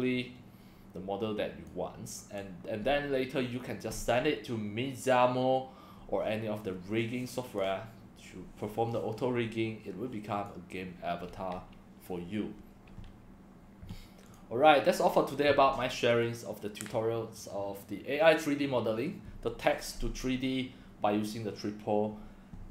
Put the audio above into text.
the model that you want, and then later you can just send it to Mizamo or any of the rigging software to perform the auto rigging. It will become a game avatar for you. Alright, that's all for today about my sharings of the tutorials of the AI 3D modeling, the text to 3D by using the Tripole